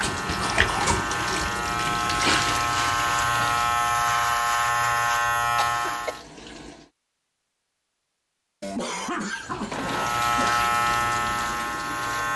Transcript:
(no speech)